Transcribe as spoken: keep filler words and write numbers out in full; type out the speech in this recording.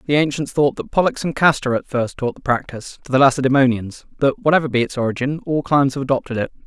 The ancients thought that Pollux and Castor at first taught the practice to the Lacedaemonians, but whatever be its origin, all climes have adopted it.